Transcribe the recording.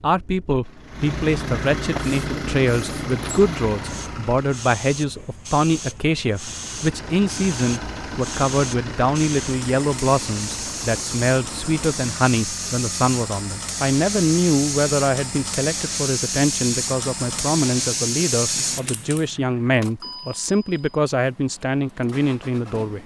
Our people replaced the wretched native trails with good roads bordered by hedges of thorny acacia, which in season were covered with downy little yellow blossoms that smelled sweeter than honey when the sun was on them. I never knew whether I had been selected for his attention because of my prominence as a leader of the Jewish young men, or simply because I had been standing conveniently in the doorway.